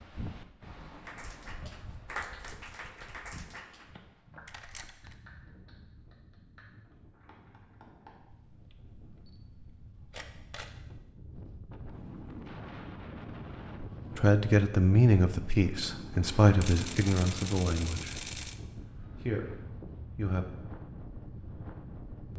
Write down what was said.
Tried to get at the meaning of the piece, in spite of his ignorance of the language. Here, you have